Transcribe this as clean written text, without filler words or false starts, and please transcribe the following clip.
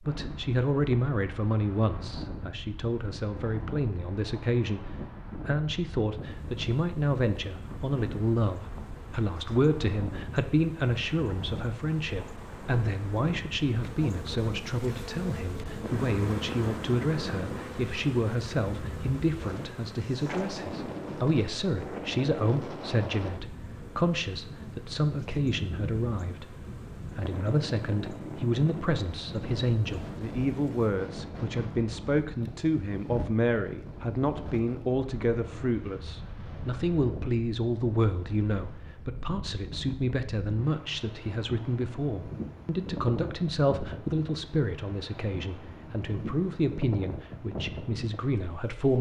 But she had already married for money once, as she told herself very plainly on this occasion, and she thought that she might now venture on a little love. Her last word to him had been an assurance of her friendship, and then why should she have been at so much trouble to tell him the way in which he ought to address her, if she were herself indifferent as to his addresses? "Oh yes, sir, she's at home," said Jeanette, conscious that some occasion had arrived. And in another second he was in the presence of his angel. The evil words which had been spoken to him of Mary had not been altogether fruitless. "Nothing will please all the world, you know, but parts of it suit me better than much that he has written before." He did to conduct himself with a little spirit on this occasion, and to improve the opinion which Mrs. Greenow had formed